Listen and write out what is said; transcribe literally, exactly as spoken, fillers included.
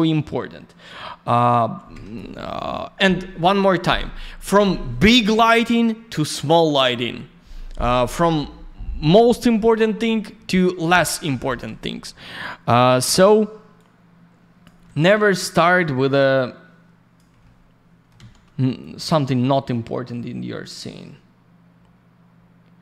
important. Uh, uh, and one more time, from big lighting to small lighting, uh, from most important thing to less important things. Uh, so never start with a something not important in your scene.